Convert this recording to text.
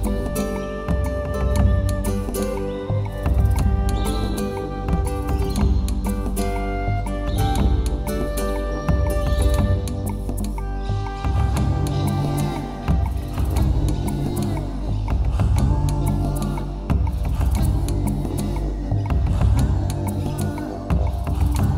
(no speech)